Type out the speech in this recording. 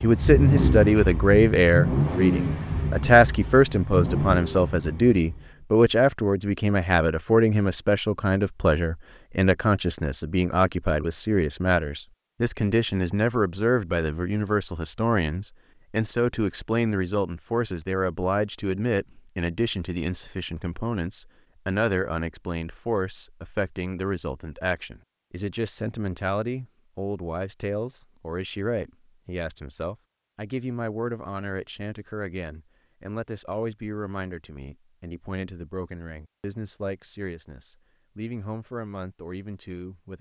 He would sit in his study with a grave air, reading, a task he first imposed upon himself as a duty, but which afterwards became a habit, affording him a special kind of pleasure and a consciousness of being occupied with serious matters. This condition is never observed by the universal historians, and so to explain the resultant forces they are obliged to admit, in addition to the insufficient components, another unexplained force affecting the resultant action. Is it just sentimentality, old wives' tales, or is she right? He asked himself. I give you my word of honor it shan't occur again, and let this always be a reminder to me, and he pointed to the broken ring. Business-like seriousness, leaving home for a month or even 2 with